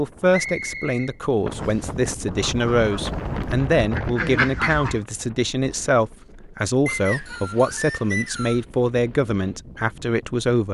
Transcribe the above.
We'll first explain the cause whence this sedition arose, and then we'll give an account of the sedition itself, as also of what settlements made for their government after it was over.